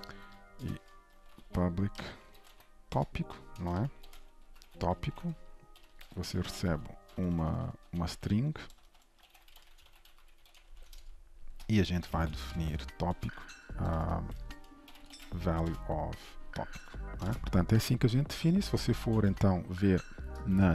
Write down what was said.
e public tópico, não é? Tópico, você recebe uma string e a gente vai definir tópico, value of tópico, não é? Portanto, é assim que a gente define. Se você for então ver na